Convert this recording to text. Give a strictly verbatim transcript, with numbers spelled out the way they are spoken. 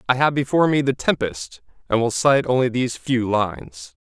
I have before me The Tempest, and will cite only these few lines.